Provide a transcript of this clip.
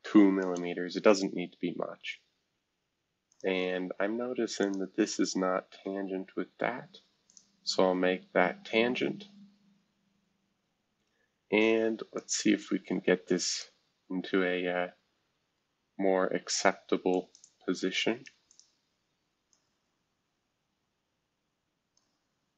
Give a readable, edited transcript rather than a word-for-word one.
2 millimeters. It doesn't need to be much. And I'm noticing that this is not tangent with that. So I'll make that tangent. And let's see if we can get this into a more acceptable position.